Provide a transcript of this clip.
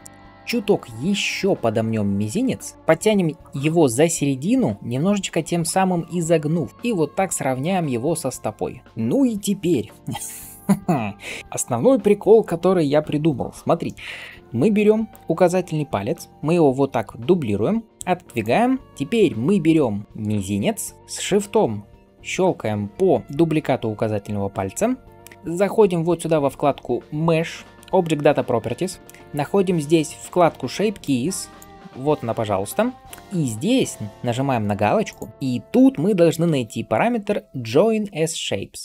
Чуток еще подомнем мизинец, подтянем его за середину, немножечко тем самым изогнув, и вот так сравняем его со стопой. Ну и теперь основной прикол, который я придумал. Смотри, мы берем указательный палец, мы его вот так дублируем, отодвигаем. Теперь мы берем мизинец, с шифтом щелкаем по дубликату указательного пальца, заходим вот сюда во вкладку Mesh, Object Data Properties, находим здесь вкладку Shape Keys, вот она, пожалуйста, и здесь нажимаем на галочку, и тут мы должны найти параметр Join as Shapes.